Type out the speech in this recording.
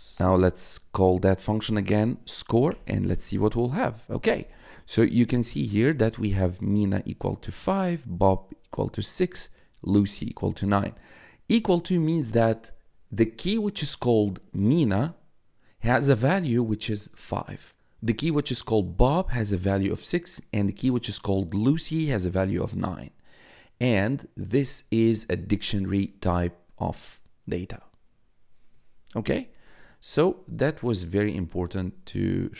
Now let's call that function again, score, and let's see what we'll have. Okay, so you can see here that we have Mina equal to 5, Bob equal to 6, Lucy equal to 9. Equal to means that the key which is called Mina has a value which is 5. The key which is called Bob has a value of 6, and the key which is called Lucy has a value of 9. And this is a dictionary type of data. Okay, so that was very important to